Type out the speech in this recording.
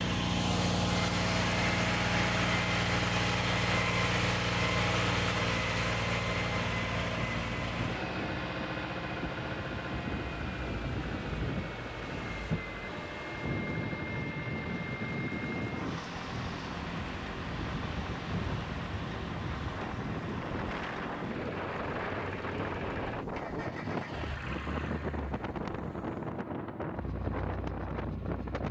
(no speech)